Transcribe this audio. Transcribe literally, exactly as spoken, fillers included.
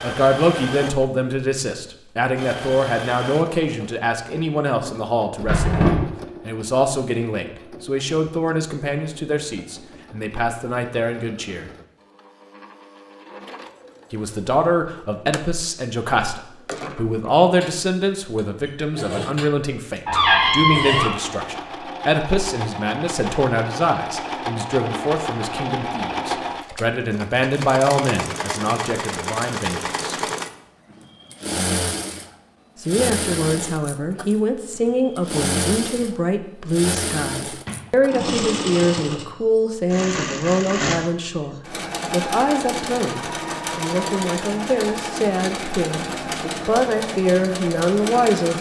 Utgard Loki then told them to desist, adding that Thor had now no occasion to ask anyone else in the hall to wrestle him, and it was also getting late, so he showed Thor and his companions to their seats, and they passed the night there in good cheer. He was the daughter of Oedipus and Jocasta, who with all their descendants were the victims of an unrelenting fate, dooming them to destruction. Oedipus, in his madness, had torn out his eyes, and was driven forth from his kingdom Thebes, dreaded and abandoned by all men as an object of divine vengeance. Soon afterwards, however, he went singing upwards into the bright blue sky, carried up to his ears on the cool sands of the Roanoke Island shore, with eyes upturned, and looking like a very sad kid, but I fear none the wiser